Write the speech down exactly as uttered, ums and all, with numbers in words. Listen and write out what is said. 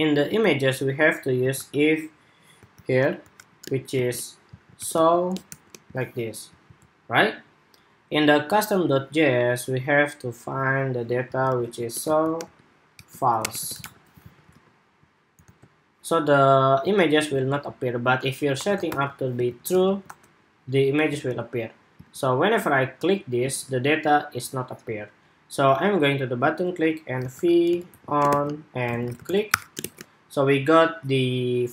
in the images we have to use if here, which is show like this, right? In the custom.js we have to find the data which is show false, so the images will not appear. But if you're setting up to be true, the images will appear. So whenever I click this, the data is not appear. So I'm going to the button click and v on and click. So we got the